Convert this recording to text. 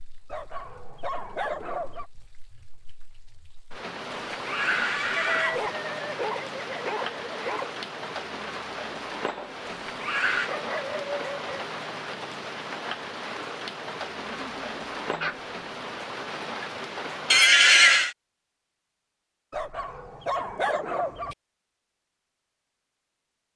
(no speech)